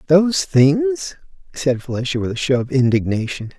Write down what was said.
"Those things?" said Felicia with a show of indignation.